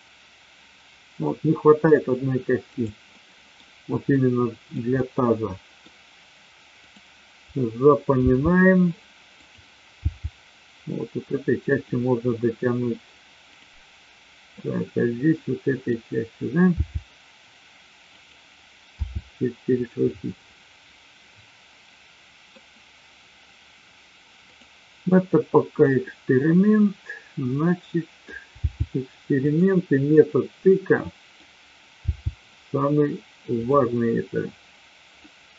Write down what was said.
Вот не хватает одной кости. Вот именно для таза. Запоминаем. Вот этой частью можно дотянуть. Так, а здесь вот этой частью, да? Перехватить. Это пока эксперимент. Значит, эксперимент и метод тыка самый важный. Это